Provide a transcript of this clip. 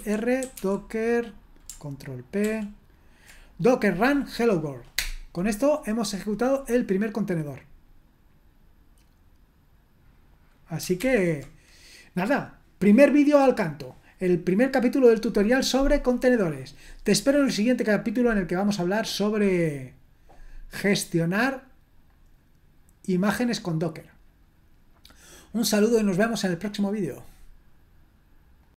R, docker, control P, docker run hello world. Con esto hemos ejecutado el primer contenedor. Así que, nada, primer vídeo al canto. El primer capítulo del tutorial sobre contenedores. Te espero en el siguiente capítulo en el que vamos a hablar sobre gestionar imágenes con Docker. Un saludo y nos vemos en el próximo vídeo.